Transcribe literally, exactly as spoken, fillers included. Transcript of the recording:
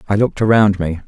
I looked around me.